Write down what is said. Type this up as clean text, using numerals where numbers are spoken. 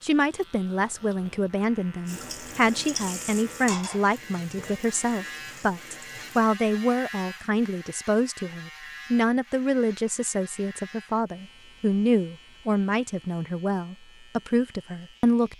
She might have been less willing to abandon them had she had any friends like-minded with herself, but while they were all kindly disposed to her, none of the religious associates of her father, who knew, or might have known her well, approved of her and looked